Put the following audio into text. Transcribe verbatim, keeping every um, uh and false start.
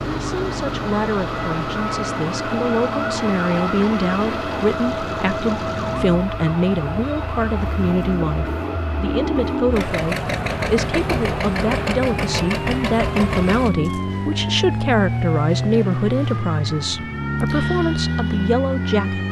In some such latter occurrences as this can the local scenario be endowed, written, acted, filmed, and made a real part of the community life. The intimate photoplay is capable of that delicacy and that informality which should characterize neighborhood enterprises. A performance of The Yellow Jacket